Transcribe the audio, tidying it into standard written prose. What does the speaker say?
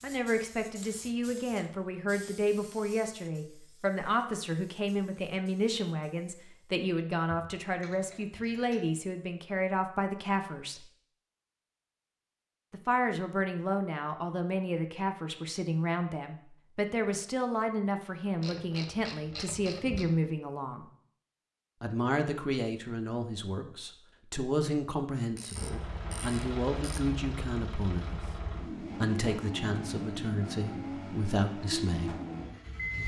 I never expected to see you again, for we heard the day before yesterday from the officer who came in with the ammunition wagons that you had gone off to try to rescue 3 ladies who had been carried off by the Kaffirs. The fires were burning low now, although many of the Kaffirs were sitting round them, but there was still light enough for him, looking intently, to see a figure moving along. Admire the Creator and all his works, to us incomprehensible, and do all the good you can upon earth, and take the chance of eternity without dismay.